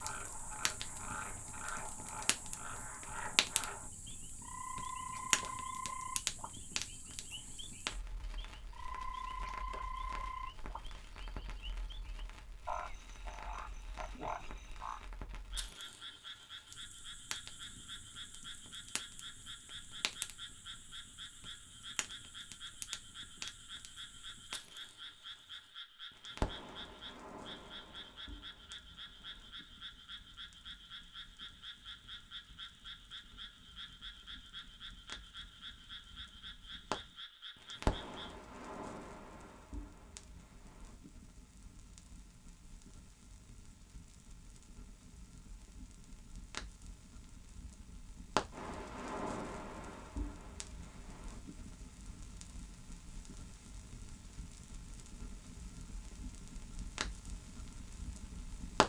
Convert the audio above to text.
(no speech)